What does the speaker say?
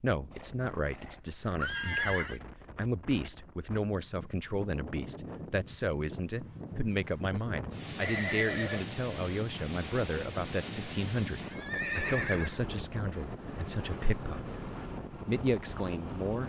No, it's not right, it's dishonest and cowardly. I'm a beast, with no more self-control than a beast. That's so, isn't it? Couldn't make up my mind. I didn't dare even to tell Alyosha, my brother, about that 1500. I felt I was such a scoundrel, and such a pickpocket. Mitya exclaimed more